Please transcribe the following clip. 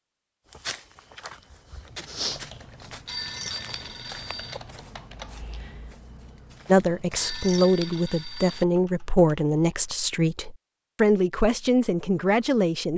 Another exploded with a deafening report in the next street. Friendly questions and congratulations.